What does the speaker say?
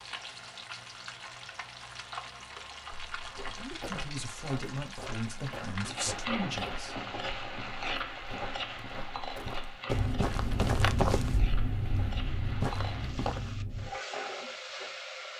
I think he was afraid it might fall into the hands of strangers.